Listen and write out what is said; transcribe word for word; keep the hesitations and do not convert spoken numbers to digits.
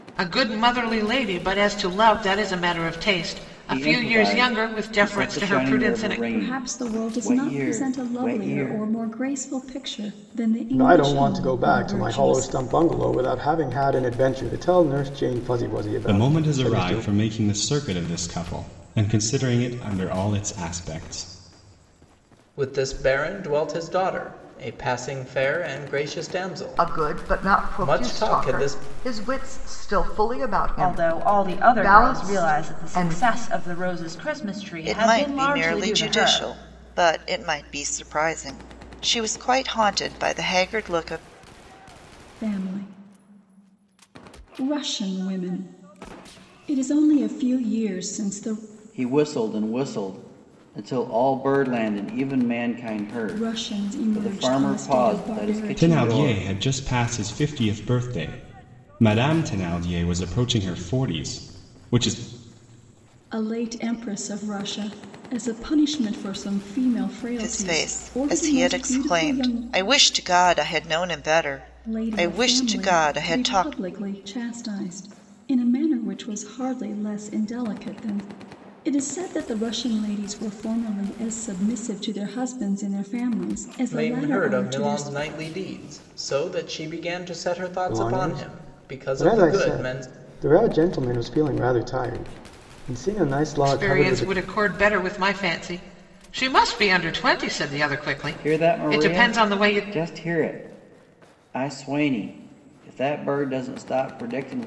A good motherly lady, but as to love, that is a matter of taste. A few years younger, with deference to her prudence and... Perhaps the world does not present a lovelier or more graceful picture than the English... I don't want to go back to my hollow stump bungalow without having had an adventure to tell Nurse Jane Fuzzy Wuzzy about. The moment has arrived for making the circuit of this couple, and considering it under all its aspects. With this baron dwelt his daughter, a passing fair and gracious damsel. A good, but not profuse Much talk talker, had this... his wits still fully about him. Although all the other Balance girls realized that the success of the Rose's Christmas tree it had been largely due to her. It might be merely judicial, but it might be surprising. She was quite haunted by the haggard look of... family. Russian women. It is only a few years since the... He whistled and whistled, until all birdland and even mankind heard. Russians emerged. For the farmer paused at his kitchen door. Thénardier had just passed his fiftieth birthday. Madame Thénardier was approaching her forties, which is... a late empress of Russia, as a punishment for some female frailties. His face, as he had exclaimed, I wish to God I had known him better. I wish to God I had talked... publicly chastised, in a manner which was hardly less indelicate than... It is said that the Russian ladies were formerly as submissive to their husbands and their families as the latter heard of Milan's knightly deeds, so that she began to set her thoughts upon him, because of the good men's... The round gentleman was feeling rather tired, and seeing a nice log... Experience would accord better with my fancy. She must be under twenty, said the other quickly. Hear that, Maria? It depends on the way you... Just hear it. I Swaney, if that bird doesn't stop predicting...